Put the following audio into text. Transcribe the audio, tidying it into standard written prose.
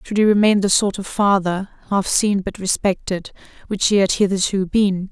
should he remain the sort of father, half seen but respected, which he had hitherto been,